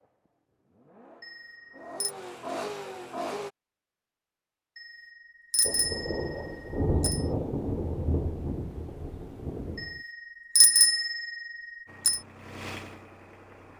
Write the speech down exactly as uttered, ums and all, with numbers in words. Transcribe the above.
(no speech)